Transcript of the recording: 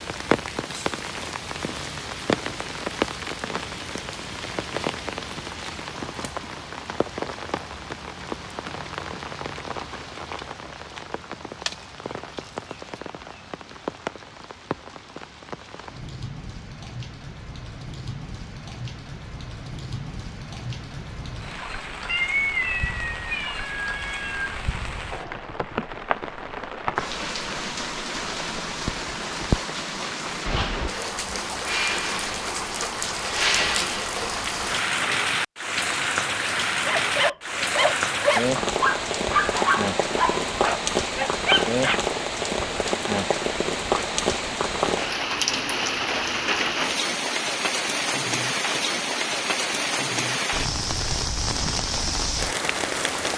(no speech)